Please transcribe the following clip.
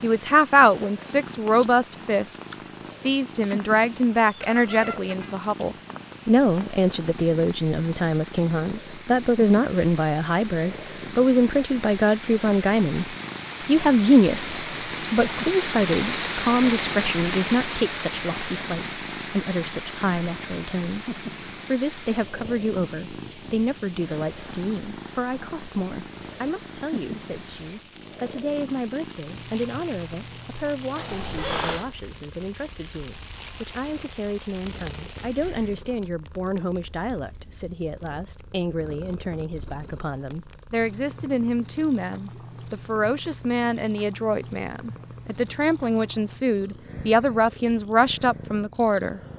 He was half out when 6 robust fists seized him and dragged him back energetically into the hovel. "No," answered the theologian of the time of King Hans, "that book is not written by a Heiberg, but was imprinted by Godfrey von Geiman. You have genius, but clear-sighted, calm discretion does not take such lofty flights and utter such high natural tones. For this they have covered you over. They never do the like to me, for I cost more. I must tell you," said she, "that today is my birthday, and in honor of it, a pair of walking shoes and goloshes have been entrusted to me, which I am to carry to mankind." "I don't understand your Bornholmish dialect," said he at last, angrily, and turning his back upon them. There existed in him 2 men, the ferocious man and the adroit man. At the trampling which ensued, the other ruffians rushed up from the corridor.